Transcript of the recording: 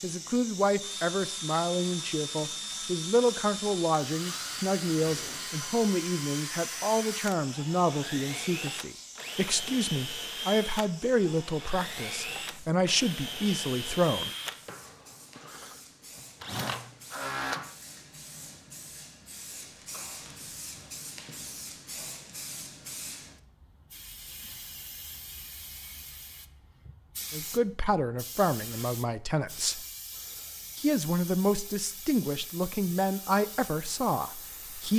his secluded wife ever smiling and cheerful, his little comfortable lodgings, snug meals, and homely evenings had all the charms of novelty and secrecy. "Excuse me, I have had very little practice, and I should be easily thrown." A good pattern of farming among my tenants. "He is one of the most distinguished-looking men I ever saw. He